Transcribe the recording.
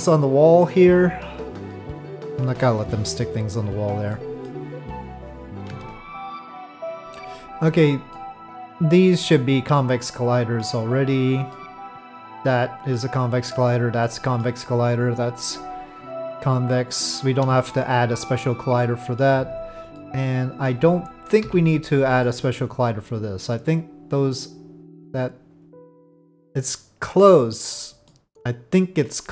On the wall here. I'm not gonna let them stick things on the wall there. Okay, these should be convex colliders already. That is a convex collider, that's a convex collider, that's convex. We don't have to add a special collider for that. And I don't think we need to add a special collider for this. I think it's close. I think it's